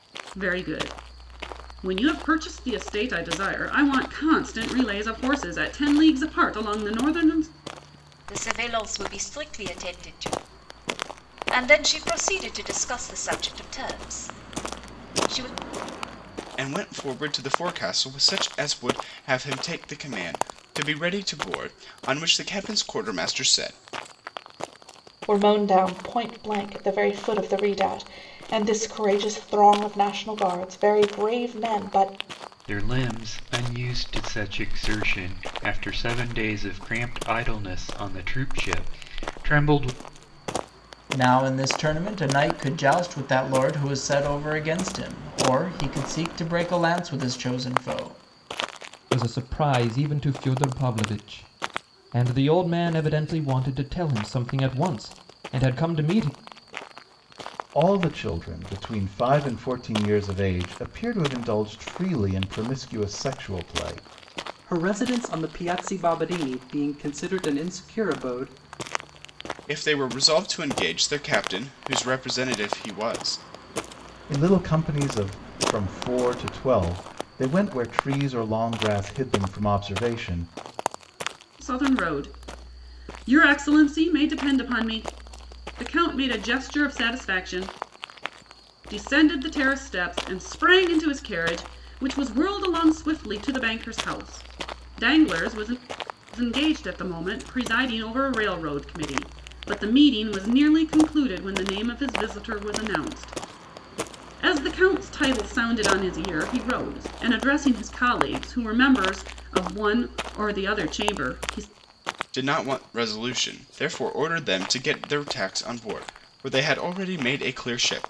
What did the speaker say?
Very good. When you have purchased the estate I desire, I want constant relays of horses at 10 leagues apart along the northern... The surveillance will be strictly attended to. And then she proceeded to discuss the subject of terms. She would... and went forward to the forecastle with such as would have him take the command, to be ready to board, on which the captain's quartermaster said, were mown down point blank at the very foot of the redoubt, and this courageous throng of National Guards, very brave men, but their limbs, unused to such exertion, after 7 days of cramped idleness on the troop ship, trembled. Now in this tournament a knight could joust with that lord who was set over against him, or he could seek to break a lance with his chosen foe. It was a surprise even to Fyodor Pavlovich, and the old man evidently wanted to tell him something at once, and had come to meet him. All the children between 5 and 14 years of age appear to have indulged freely in promiscuous sexual play. Her residence on the Piazzi Barberini being considered an insecure abode, if they were resolved to engage their captain, whose representative he was. In little companies of from 4 to 12, they went where trees or long grass hid them from observation. Southern Road. Your Excellency may depend upon me. The Count made a gesture of satisfaction, descended the terrace steps, and sprang into his carriage, which was whirled along swiftly to the banker's house. Danglars was engaged at the moment, presiding over a railroad committee, but the meeting was nearly concluded when the name of his visitor was announced. As the Count's title sounded on his ear, he rose, and addressing his colleagues, who were members of one or the other chamber, he did not want resolution, therefore ordered them to get their attacks on board, where they had already made a clear ship.